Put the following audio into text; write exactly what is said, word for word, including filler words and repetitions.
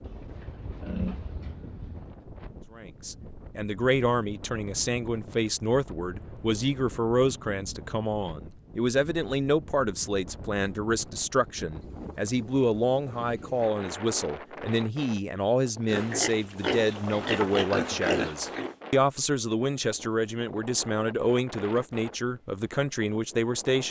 ranks, and the great army, turning a sanguine face northward, was eager for Rosecrans to come on. It was evidently no part of Slade's plan to risk destruction, as he blew a long, high call on his whistle, and then he and all his men, save the dead, melted away like shadows. The officers of the Winchester Regiment were dismounted owing to the rough nature of the country in which they were stationed.